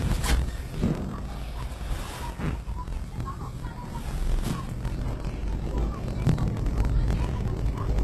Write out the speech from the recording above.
(no speech)